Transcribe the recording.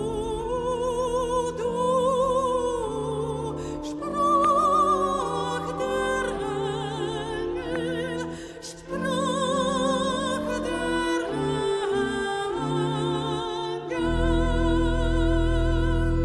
(no speech)